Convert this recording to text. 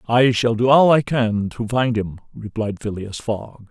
"I shall do all I can to find him," replied Phileas Fogg.